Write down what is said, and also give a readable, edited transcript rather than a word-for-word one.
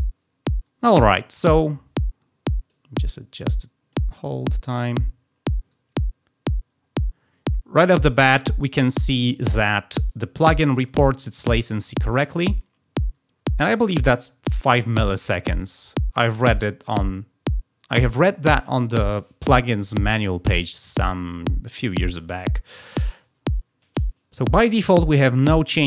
All right, so just adjust hold time. Right off the bat, we can see that the plugin reports its latency correctly. And I believe that's 5 milliseconds. I have read that on the plugins manual page a few years back. So by default, we have no change